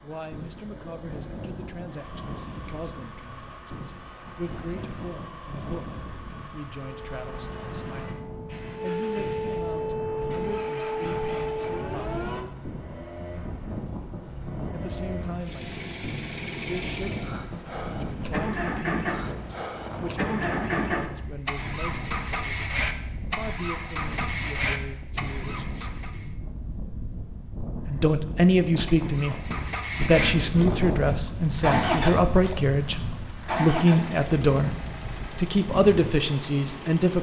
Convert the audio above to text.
Why, Mr. Micawber has entered the transactions—he calls them transactions—with great form in a book," rejoined Traddles, smiling, "and he makes them amount 103 pounds 5." "At the same time, my dear, it should be necessary to apply to the communications which have enjoyed his eyes rendered most important, far be it from me to be a barrier to your wishes." "And don't any of you speak to me." With that she smoothed her dress and sat with her upright carriage, looking at the door. To keep other deficiencies and difficulties